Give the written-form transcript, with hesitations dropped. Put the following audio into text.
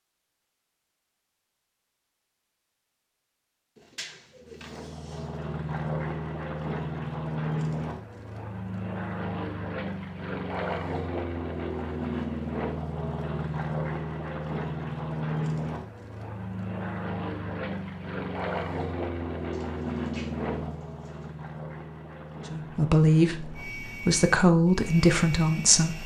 I believe, was the cold, indifferent answer.